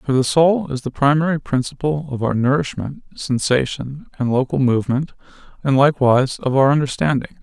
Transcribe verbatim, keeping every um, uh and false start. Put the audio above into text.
For the soul is the primary principle of our nourishment, sensation, and local movement, and likewise of our understanding.